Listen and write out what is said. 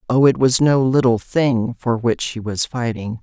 Oh, it was no little thing for which she was fighting.